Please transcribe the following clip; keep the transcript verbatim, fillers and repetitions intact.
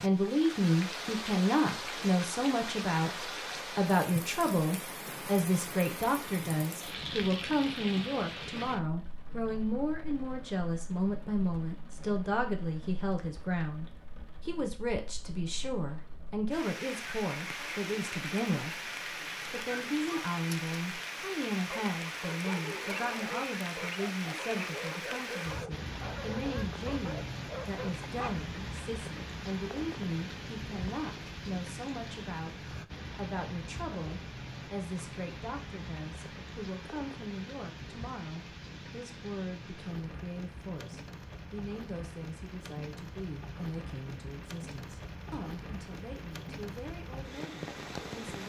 And believe me, he cannot know so much about, about your trouble as this great doctor does, who will come from New York tomorrow. Growing more and more jealous moment by moment, still doggedly he held his ground. He was rich, to be sure, and Gilbert is poor, at least to begin with. But then he's an island boy. Pollyanna had, for a moment, forgotten all about the original subject of the controversy. The name Jamie, that was dumb, sissy, and believe me, he cannot know so much about, about your trouble as this great doctor does, who will come from New York tomorrow. His word became the creative force. He named those things he desired to be, and they came into existence. On until lately to a very old lady, Miss